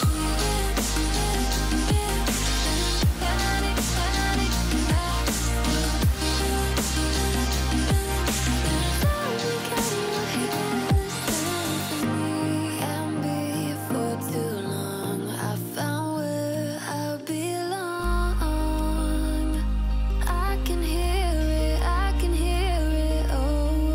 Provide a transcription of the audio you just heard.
(no speech)